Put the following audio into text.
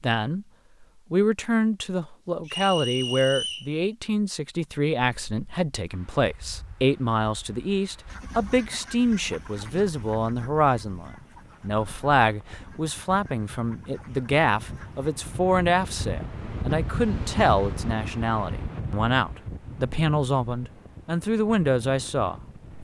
Then, we returned to the locality where the 1863 accident had taken place. 8 miles to the east, a big steamship was visible on the horizon line. No flag was flapping from the gaff of its fore and aft sail, and I couldn't tell its nationality. I went out. The panels opened, and through the windows I saw